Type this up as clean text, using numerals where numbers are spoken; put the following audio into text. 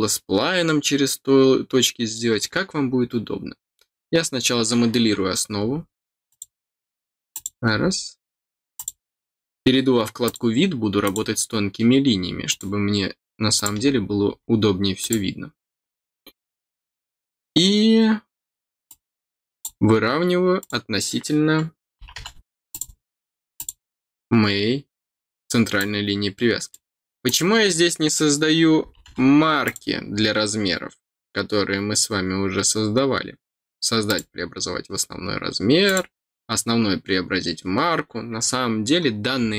сплайном через точки сделать, как вам будет удобно. Я сначала замоделирую основу. Раз. Перейду во вкладку «Вид», буду работать с тонкими линиями, чтобы мне на самом деле было удобнее все видно. И выравниваю относительно моей центральной линии привязки. Почему я здесь не создаю марки для размеров, которые мы с вами уже создавали? Создать, преобразовать в основной размер, основной преобразить в марку. На самом деле данные